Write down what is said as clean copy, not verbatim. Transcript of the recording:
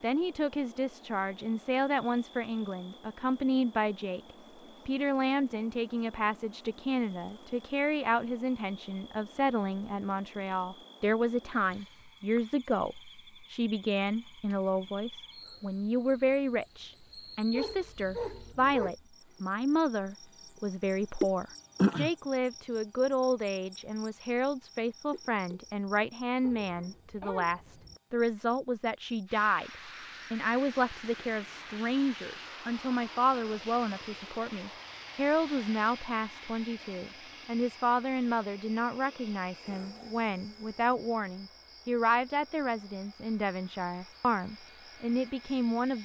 Then he took his discharge and sailed at once for England, accompanied by Jake, Peter Lambton taking a passage to Canada to carry out his intention of settling at Montreal. "There was a time, years ago," she began in a low voice, "when you were very rich, and your sister, Violet, my mother, was very poor." Jake lived to a good old age and was Harold's faithful friend and right-hand man to the last. The result was that she died, and I was left to the care of strangers until my father was well enough to support me. Harold was now past 22, and his father and mother did not recognize him when, without warning, he arrived at their residence in Devonshire farm, and it became one of